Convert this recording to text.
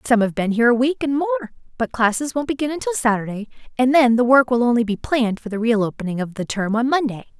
Some have been here a week and more, but classes won't begin until Saturday, and then the work will only be planned for the real opening of the term on Monday.